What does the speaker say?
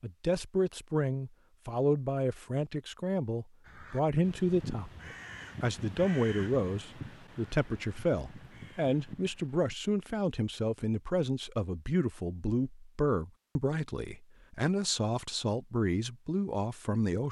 A desperate spring, followed by a frantic scramble, brought him to the top. As the dumbwaiter rose, the temperature fell, and Mr. Brush soon found himself in the presence of a beautiful blue berg. Brightly, and a soft salt breeze blew off from the ocean.